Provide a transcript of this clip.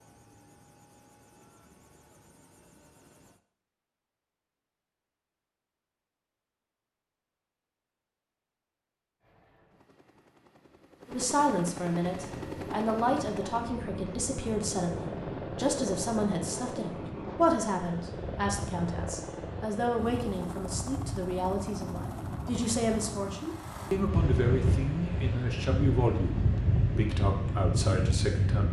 There was silence for a minute, and the light of the talking cricket disappeared suddenly, just as if someone had snuffed it out. "What has happened?" asked the Countess, as though awakening from a sleep to the realities of life. "Did you say a misfortune?" I came upon the very thing in a shabby volume, picked up outside the second-hand